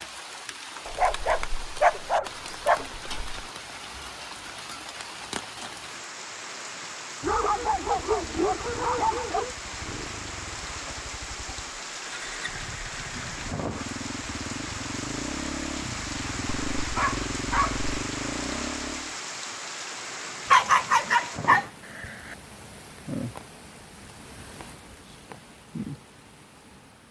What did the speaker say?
(no speech)